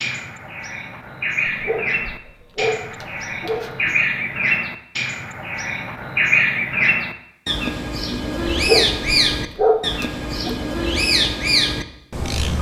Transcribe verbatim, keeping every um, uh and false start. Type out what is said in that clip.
(no speech)